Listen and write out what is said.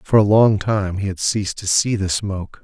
For a long time he had ceased to see the smoke.